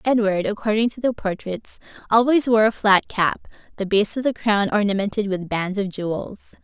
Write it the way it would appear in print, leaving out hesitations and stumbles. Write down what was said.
Edward, according to the portraits, always wore a flat cap, the base of the crown ornamented with bands of jewels.